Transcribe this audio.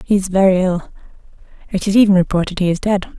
He's very ill. It is even reported he is dead.